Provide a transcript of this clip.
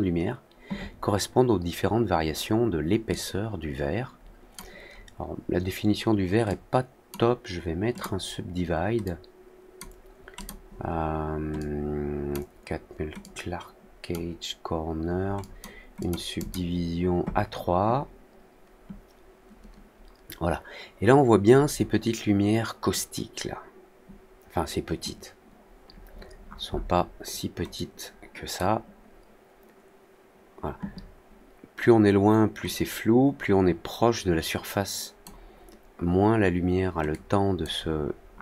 lumière correspondent aux différentes variations de l'épaisseur du verre. Alors, la définition du verre est pas top, je vais mettre un subdivide. 4000 Clark Cage Corner, une subdivision A3. Voilà. Et là on voit bien ces petites lumières caustiques là. Enfin ces petites. Elles ne sont pas si petites que ça. Voilà. Plus on est loin, plus c'est flou, plus on est proche de la surface, moins la lumière a le temps de se